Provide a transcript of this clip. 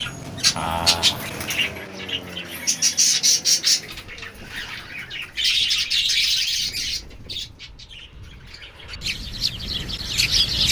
(no speech)